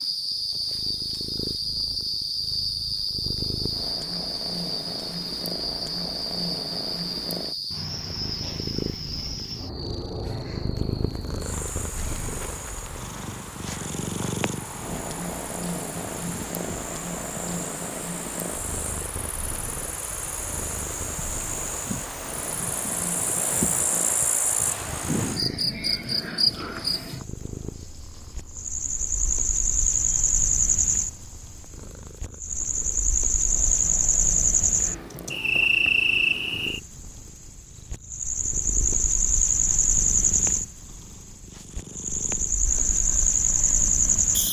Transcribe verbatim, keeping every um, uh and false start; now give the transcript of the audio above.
(no speech)